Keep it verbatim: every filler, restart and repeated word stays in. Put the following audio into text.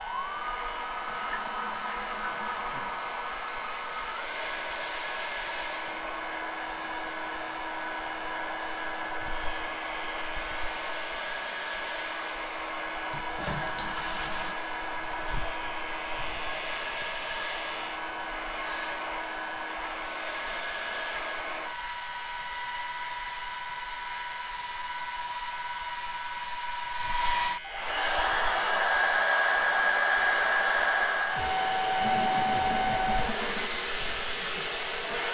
(no speech)